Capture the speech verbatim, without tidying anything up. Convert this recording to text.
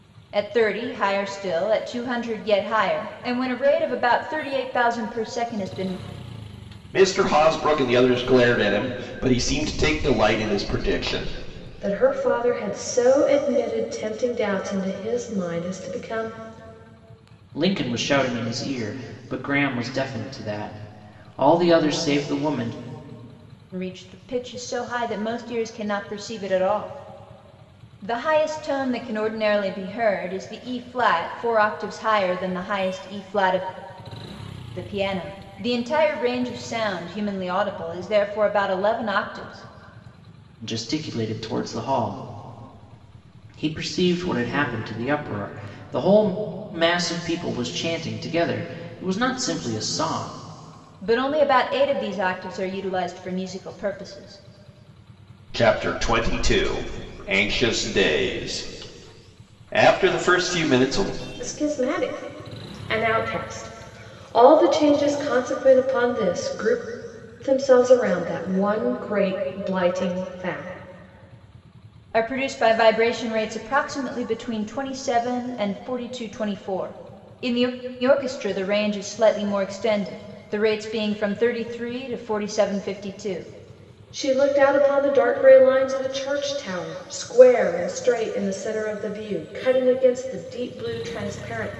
At thirty, higher still, at two hundred yet higher, and when a rate of about thirty-eight thousand per second has been... Mister Hosbrook and the others glared at him, but he seemed to take delight in his prediction. That her father had so admitted tempting doubts into his mind as to become... Lincoln was shouting in his ear, but Graham was deafened to that. All the others save the woman reached the pitch so high that most ears cannot perceive it at all. The highest tone that can ordinarily be heard is the E-flat, four octaves higher than the highest E-flat of the piano. The entire range of sound humanly audible is therefore about eleven octaves. Gesticulated towards the hall. He perceived what had happened to the uproar. The whole mass of people was chanting together. It was not simply a song. But only about eight of these octaves are utilized for musical purposes. Chapter twenty-two. Anxious Days. After the first few minutes of... A schismatic. An outcast. All the changes consequent upon this group themselves around that one great blighting fact. Are produced by vibration rates approximately between twenty-seven and forty-two twenty-four. In the, the orchestra, the range is slightly more extended, the rates being from thirty-three to forty-seven fifty-two. She looked out upon the dark gray lines of a church tower, square and straight in the center of the view, cutting against the deep blue transparent